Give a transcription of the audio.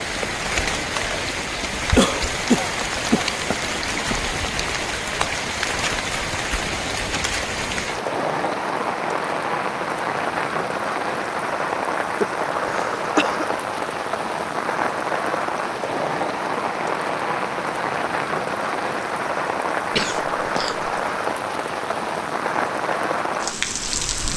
(no speech)